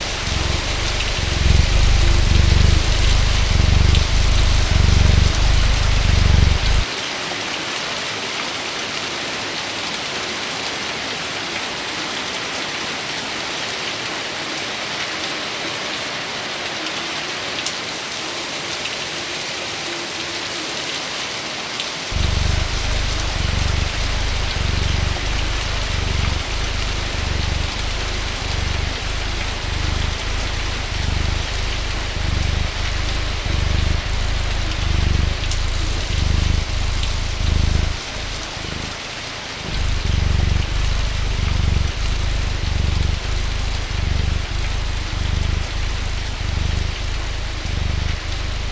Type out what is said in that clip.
(no speech)